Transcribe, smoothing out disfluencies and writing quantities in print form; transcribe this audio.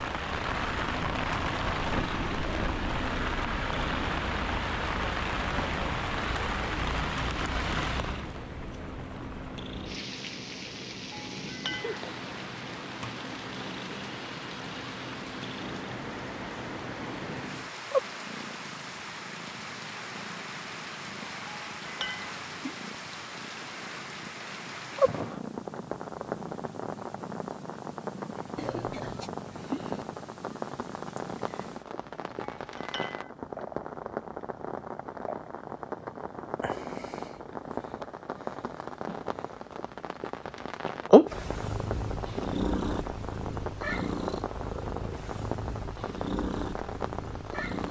Oh.